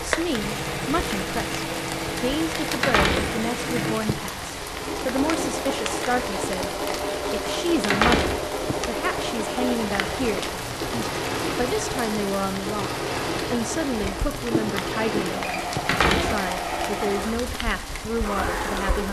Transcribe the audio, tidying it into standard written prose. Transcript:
Smee, much impressed, gazed at the bird as the next reborn passed. But the more suspicious Starkey said, "If she's a mother, perhaps she's hanging about here." By this time they were on the rock, and suddenly Hook remembered Tiger Lily, and tried, but there is no path through water to the Happy Hunter.